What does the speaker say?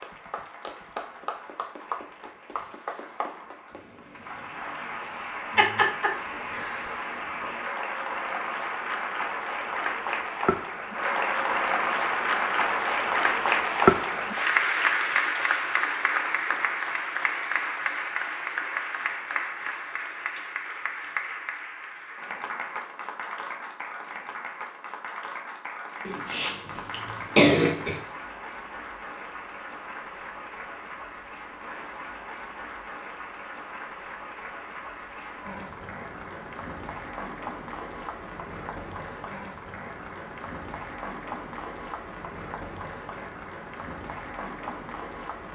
(no speech)